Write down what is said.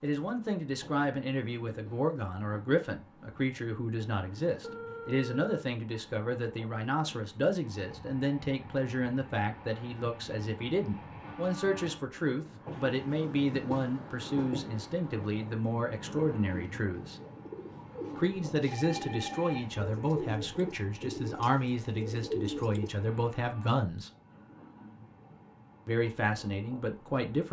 It is one thing to describe an interview with a gorgon or a griffin, a creature who does not exist. It is another thing to discover that the rhinoceros does exist and then take pleasure in the fact that he looks as if he didn't. One searches for truth, but it may be that one pursues instinctively the more extraordinary truths. Creeds that exist to destroy each other both have scriptures, just as armies that exist to destroy each other both have guns. Very fascinating, but quite different.